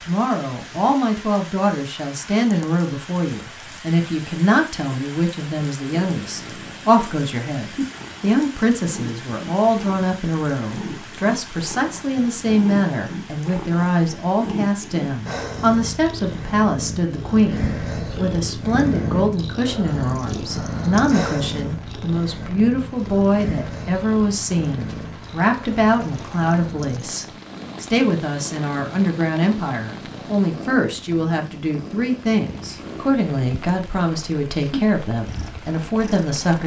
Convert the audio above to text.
Tomorrow all my 12 daughters shall stand in a row before you, and if you cannot tell me which of them is the youngest, off goes your head." The young princesses were all drawn up in a row, dressed precisely in the same manner, and with their eyes all cast down. On the steps of the palace stood the queen, with a splendid golden cushion in her arms, and on the cushion the most beautiful boy that ever was seen, wrapped about in a cloud of lace. "Stay with us in our underground empire. Only first you will have to do 3 things." Accordingly, God promised he would take care of them and afford them the succor